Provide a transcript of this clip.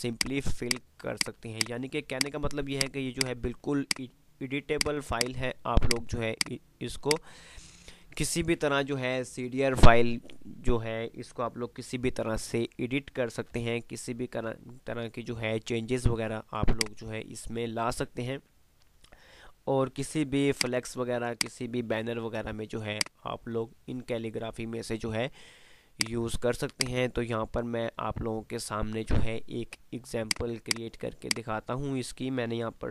Simply fill कर सकते हैं। यानी कि कहने का मतलब ये है कि ये जो है बिल्कुल एडिटेबल फाइल है। आप लोग जो है इसको किसी भी तरह जो है CDR फाइल जो है इसको आप लोग किसी भी तरह से एडिट कर सकते हैं, किसी भी तरह की जो है चेंजेस वगैरह आप लोग जो है इसमें ला सकते हैं, और किसी भी फ्लेक्स वगैरह, किसी भी बैनर वगैरह में जो है आप लोग इन कैलीग्राफी में से जो है यूज़ कर सकते हैं। तो यहाँ पर मैं आप लोगों के सामने जो है एक एग्जांपल क्रिएट करके दिखाता हूँ इसकी। मैंने यहाँ पर